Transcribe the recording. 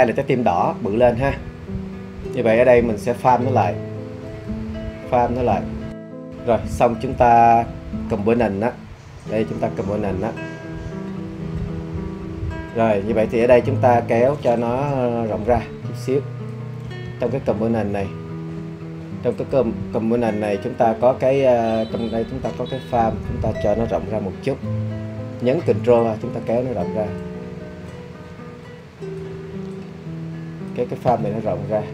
Đây là trái tim đỏ bự lên ha. Như vậy ở đây mình sẽ farm nó lại. Rồi xong chúng ta component á. Đây chúng ta component á. Rồi như vậy thì ở đây chúng ta kéo cho nó rộng ra chút xíu. Trong cái component này, chúng ta có cái trong đây chúng ta có cái farm, chúng ta cho nó rộng ra một chút. Nhấn Ctrl chúng ta kéo nó rộng ra. Cái farm này nó rộng ra.